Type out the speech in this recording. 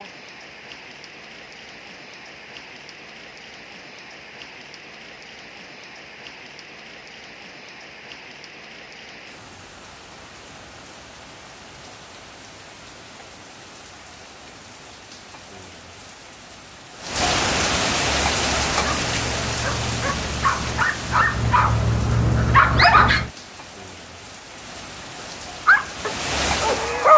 (no speech)